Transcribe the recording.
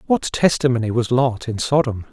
What testimony was Lot in Sodom?